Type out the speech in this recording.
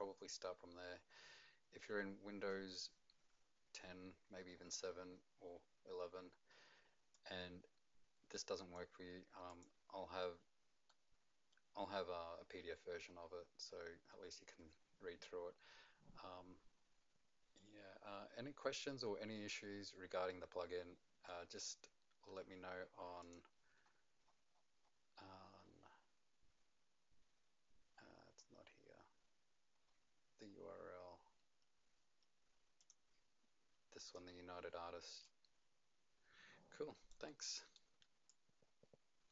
probably start from there. If you're in Windows 10, maybe even 7 or 11, and this doesn't work for you, I'll have a PDF version of it, so at least you can read through it. Any questions or any issues regarding the plugin, just let me know on it's not here, the URL, this one, the United Artists. Cool, thanks.